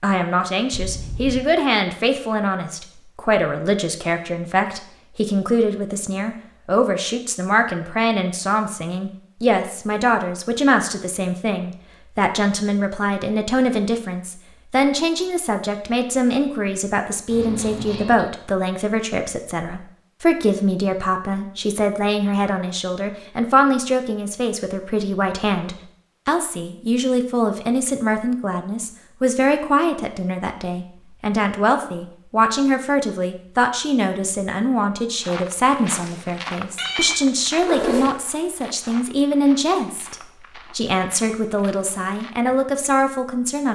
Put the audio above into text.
I am not anxious. He is a good hand, faithful and honest. Quite a religious character, in fact," he concluded with a sneer. "Overshoots the mark in praying and psalm-singing." "Yes, my daughters, which amounts to the same thing," that gentleman replied in a tone of indifference, then changing the subject made some inquiries about the speed and safety of the boat, the length of her trips, etc. "Forgive me, dear papa," she said, laying her head on his shoulder and fondly stroking his face with her pretty white hand. Elsie, usually full of innocent mirth and gladness, was very quiet at dinner that day, and Aunt Wealthy, watching her furtively, thought she noticed an unwonted shade of sadness on the fair face. "Christian surely could not say such things even in jest," she answered with a little sigh and a look of sorrowful concern on